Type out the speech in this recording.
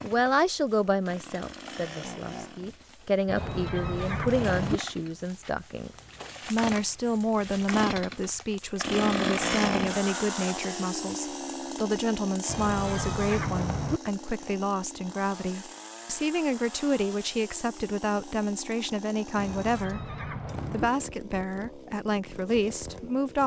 "Well, I shall go by myself," said Veslovsky, getting up eagerly and putting on his shoes and stockings. The manner still more than the matter of this speech was beyond the withstanding of any good-natured muscles, though the gentleman's smile was a grave one, and quickly lost in gravity. Receiving a gratuity which he accepted without demonstration of any kind whatever, the basket-bearer, at length released, moved